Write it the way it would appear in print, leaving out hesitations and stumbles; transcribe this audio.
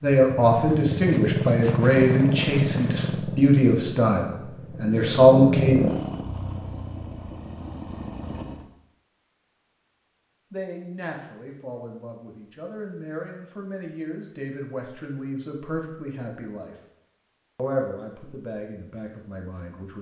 They are often distinguished by a grave and chastened beauty of style, and their solemn cadence. They naturally fall in love with each other and marry, and for many years David Westren leads a perfectly happy life. However, I put the bag in the back of my mind, which was